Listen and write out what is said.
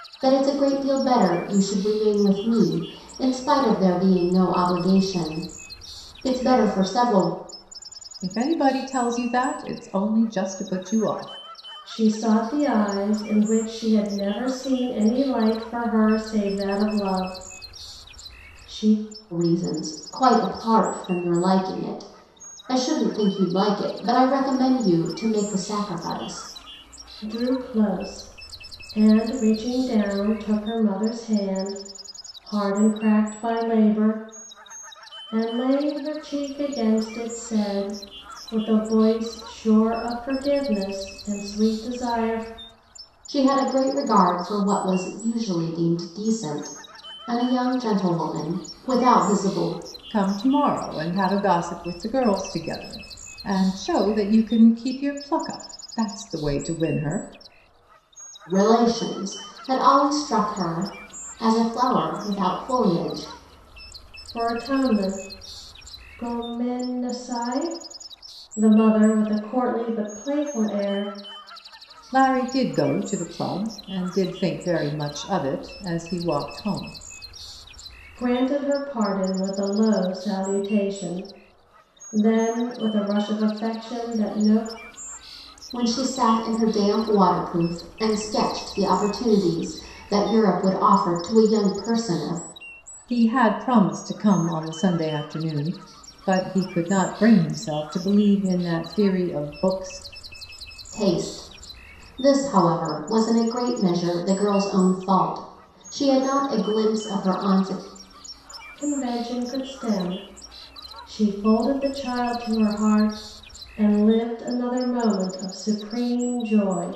that it's a great deal better you should remain with me, in spite of there being no obligation. It's better for several. If anybody tells you that, it's only just to put you off. She sought the eyes in which she had never seen any light for her save that of love. She reasons, quite apart from your liking it. I shouldn't think you'd like it, but I recommend you to make the sacrifice. She drew close, and reaching down, took her mother's hand, hard and cracked by labor, and laying her cheek against it, said, with a voice sure of forgiveness and sweet desire. She had a great regard for what was usually deemed decent, and a young gentlewoman, without visible. Come tomorrow and have a gossip with the girls together, and show that you can keep your pluck up. That's the way to win her. Relations had always struck her as a flower without foliage. For atonement, Gomen Nasai? The mother, with a courtly but playful air. Larry did go to the club, and did think very much of it as he walked home. Granted her pardon with a low salutation. Then, with a rush of affection that nook, when she sat in her damp waterproof and sketched the opportunities that Europe would offer to a young person. He had promised to come on the Sunday afternoon, but he could not bring himself to believe in that theory of books. Taste. This, however, was in a great measure the girl's own fault. She had not a glimpse of her aunt's convention could stem. She folded the child to her heart and lived another moment of supreme joy.